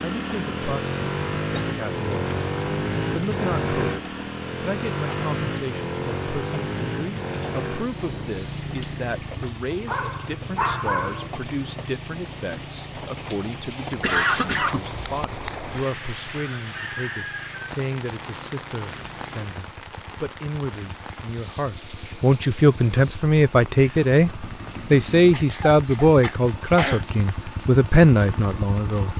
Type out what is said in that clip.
I need to the prosecutor, Kathy wondered. But look at our code. Could I get my compensation for personal injury? A proof of this is that the raised different stars produce different effects according to the diverse natures of bodies. You are persuading me to take it, saying that it's a sister sends it. But inwardly, in your heart, won't you feel contempt for me if I take it, eh? They say he stabbed a boy called Krasotkin with a penknife not long ago.